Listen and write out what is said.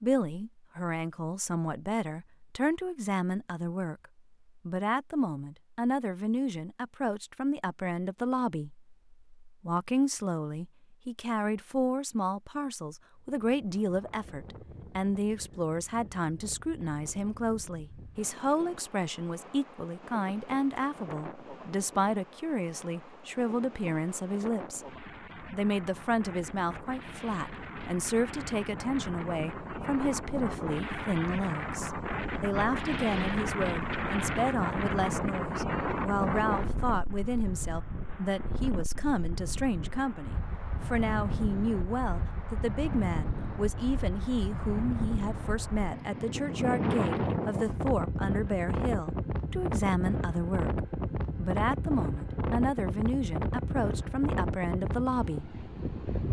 Billy, her ankle somewhat better, turned to examine other work. But at the moment, another Venusian approached from the upper end of the lobby. Walking slowly, he carried 4 small parcels with a great deal of effort, and the explorers had time to scrutinize him closely. His whole expression was equally kind and affable, despite a curiously shriveled appearance of his lips. They made the front of his mouth quite flat and served to take attention away from his pitifully thin legs. They laughed again at his way and sped on with less noise, while Ralph thought within himself that he was come into strange company, for now he knew well that the big man was even he whom he had first met at the churchyard gate of the Thorpe under Bear Hill to examine other work. But at the moment, another Venusian approached from the upper end of the lobby.